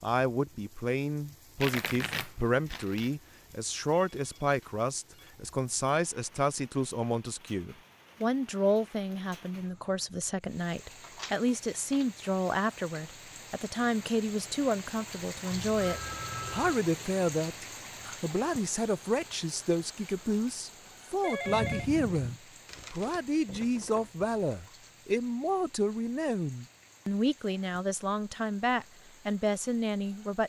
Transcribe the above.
I would be plain, positive, peremptory, as short as Pycross, as concise as Tacitus or Montesquieu. One droll thing happened in the course of the second night. At least it seemed droll afterward. At the time, Katie was too uncomfortable to enjoy it. Horrid affair that. A bloody set of wretches, those Kickapoos. Fought like a hero. Prodigies of valor. Immortal renown. And weekly now, this long time back, and Bess and Nanny were but